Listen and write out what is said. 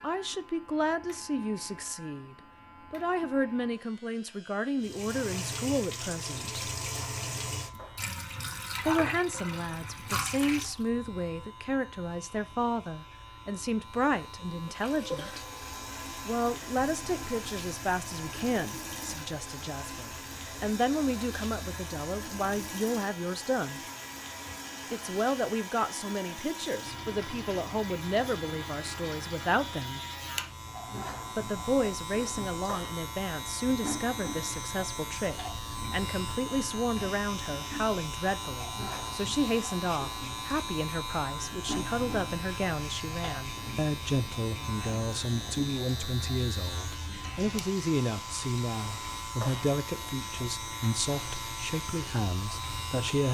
I should be glad to see you succeed, but I have heard many complaints regarding the order in school at present. They were handsome lads with the same smooth way that characterized their father, and seemed bright and intelligent. Well, let us take pictures as fast as we can, suggested Jasper. And then when we do come up with the Della, why, you'll have yours done. It's well that we've got so many pictures, for the people at home would never believe our stories without them. But the boys racing along in advance soon discovered this successful trick, and completely swarmed around her, howling dreadfully. So she hastened off, happy in her prize, which she huddled up in her gown as she ran. A gentle-looking girl, some 21-20 years old, and it was easy enough to see now, from her delicate features and soft, shapely hands, that she